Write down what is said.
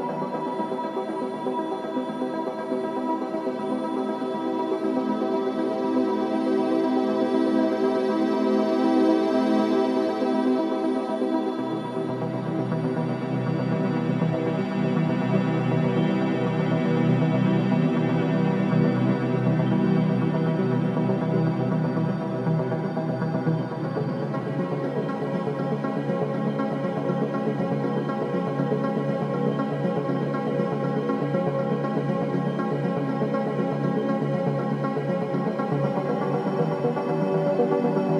(no speech)